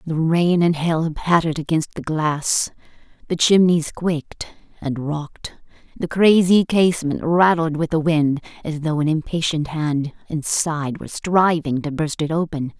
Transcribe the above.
The rain and hail pattered against the glass. The chimney squeaked and rocked. The crazy casement rattled with the wind as though an impatient hand inside were striving to burst it open.